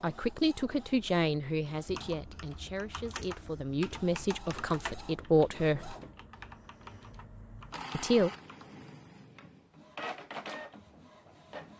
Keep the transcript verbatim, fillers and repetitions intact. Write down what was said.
I quickly took it to Jane, who has it yet, and cherishes it for the mute message of comfort it brought her. Until